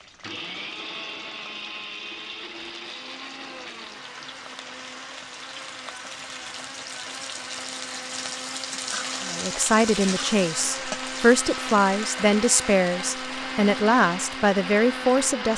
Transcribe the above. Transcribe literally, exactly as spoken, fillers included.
Excited in the chase, first it flies, then despairs, and at last, by the very force of desperation,